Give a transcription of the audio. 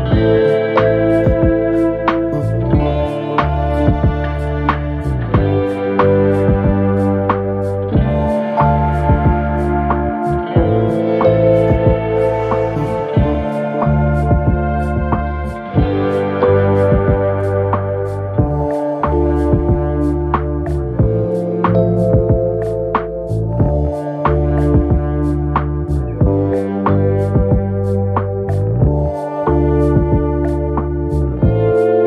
(no speech)